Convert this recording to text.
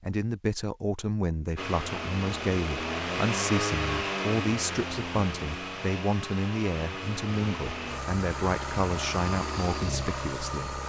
and in the bitter autumn wind they flutter almost gaily, unceasingly. All these strips of bunting, they wanton in the air, intermingle, and their bright colors shine out more conspicuously.